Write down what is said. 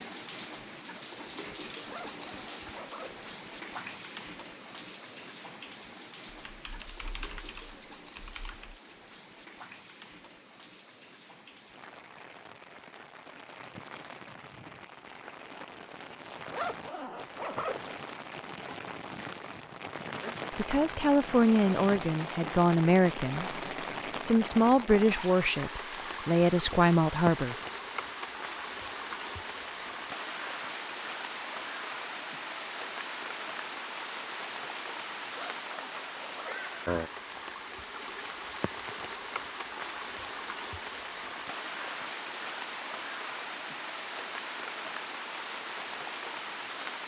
Because California and Oregon had gone American, some small British warships lay at Esquimalt Harbor.